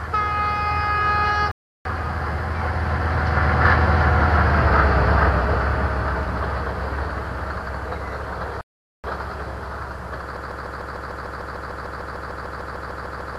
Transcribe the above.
(no speech)